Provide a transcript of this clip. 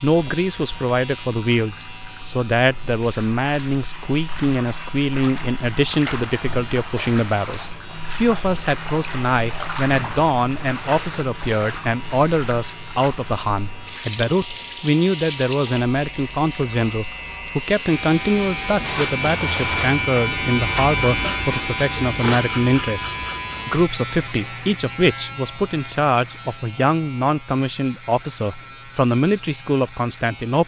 No grease was provided for the wheels, so that there was a maddening squeaking and a squealing in addition to the difficulty of pushing the barrows. Few of us had closed an eye when at dawn an officer appeared and ordered us out of the Han. At Beirut, we knew that there was an American consul general who kept in continual touch with a battleship anchored in the harbor for the protection of American interests. Groups of 50, each of which was put in charge of a young non-commissioned officer from the military school of Constantinople,